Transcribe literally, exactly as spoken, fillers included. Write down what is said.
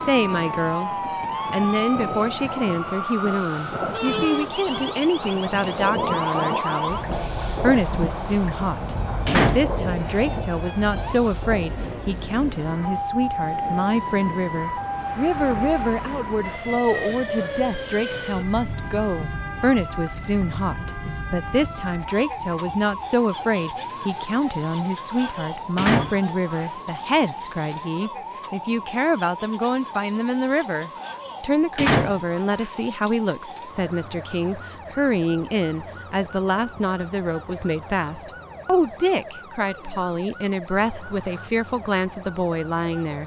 Say, my girl." And then before she could answer, he went on, "You see, we can't do anything without a doctor on our travels." Ernest was soon hot. This time Drakestail was not so afraid. He counted on his sweetheart, my friend River. "River, River, outward flow, or to death Drakestail must go." Ernest was soon hot. But this time Drakestail was not so afraid. He counted on his sweetheart, my friend River. "The heads!" cried he. "If you care about them, go and find them in the river." "Turn the creature over and let us see how he looks," said Mister King, hurrying in as the last knot of the rope was made fast. "Oh, Dick!" cried Polly in a breath with a fearful glance at the boy lying there.